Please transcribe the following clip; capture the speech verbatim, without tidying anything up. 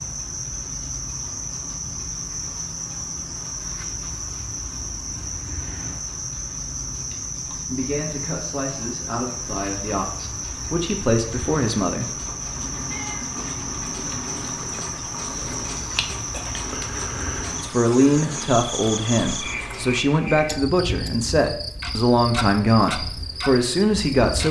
and began to cut slices out of the thigh of the ox, which he placed before his mother. For a lean, tough old hen. So she went back to the butcher and said, "It was a long time gone." For as soon as he got so